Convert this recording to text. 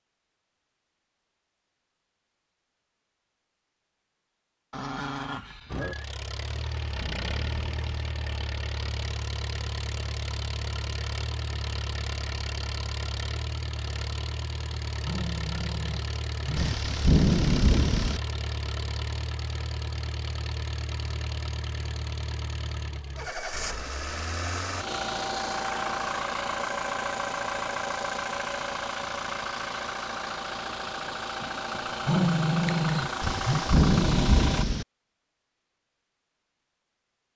(no speech)